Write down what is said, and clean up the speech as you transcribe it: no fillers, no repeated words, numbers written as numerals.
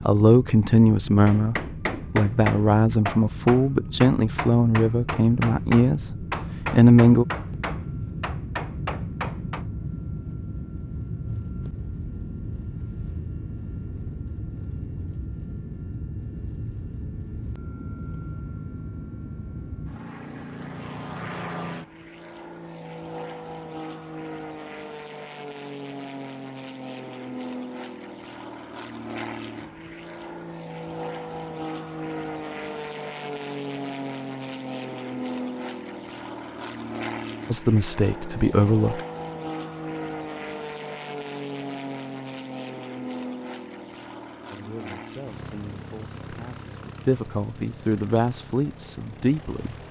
A low continuous murmur, like that rising from a full but gently flowing river, came to my ears, intermingled was the mistake to be overlooked. The river itself seemed to force a passage with difficulty through the vast fleets of deeply